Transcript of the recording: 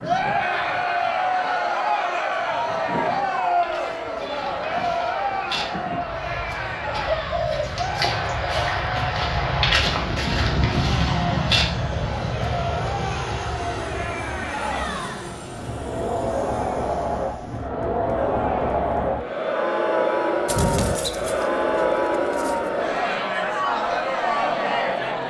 (no speech)